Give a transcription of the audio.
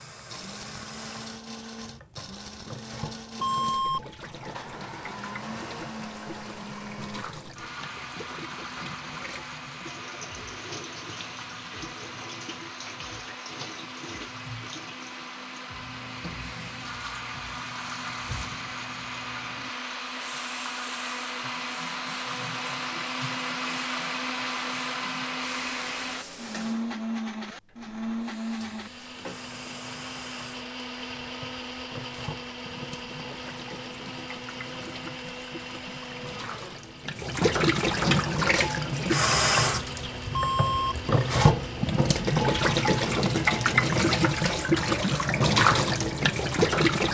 (no speech)